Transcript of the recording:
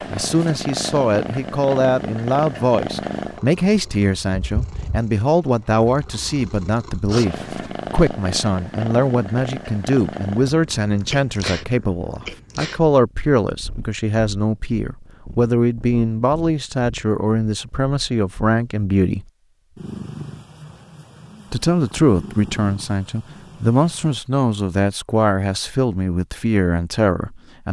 As soon as he saw it, he called out in loud voice, "Make haste here, Sancho, and behold what thou art to see but not to believe. Quick, my son, and learn what magic can do, and wizards and enchanters are capable of." I call her peerless, because she has no peer, whether it be in bodily stature or in the supremacy of rank and beauty. "To tell the truth," returned Sancho, "the monstrous nose of that squire has filled me with fear and terror, and